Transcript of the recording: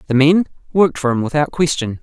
The men worked for him without question.